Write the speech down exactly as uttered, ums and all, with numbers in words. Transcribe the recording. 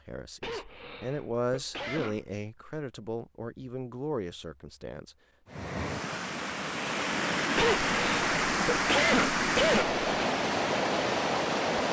heresies, and it was really a creditable or even glorious circumstance.